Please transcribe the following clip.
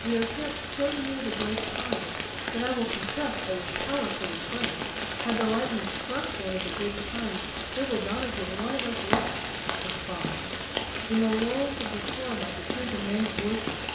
We are kept so near the great time that I will confess I was powerfully afraid. Had the lightning struck one of the big times, it would not have been one of us left but 5. In the lull of the storm I could hear the men's voices.